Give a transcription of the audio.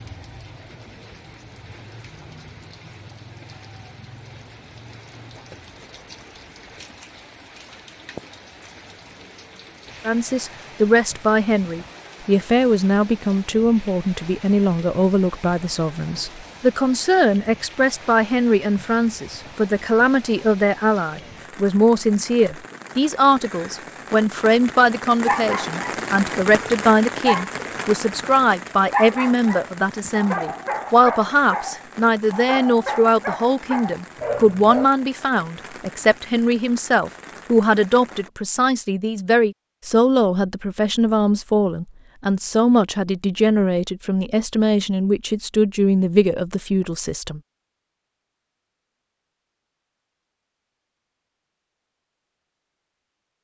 Francis, the rest by Henry. The affair was now become too important to be any longer overlooked by the sovereigns. The concern expressed by Henry and Francis for the calamity of their ally was more sincere. These articles, when framed by the Convocation and corrected by the King, were subscribed by every member of that assembly, while perhaps neither there nor throughout the whole kingdom could one man be found, except Henry himself, who had adopted precisely these very. So low had the profession of arms fallen, and so much had it degenerated from the estimation in which it stood during the vigour of the feudal system.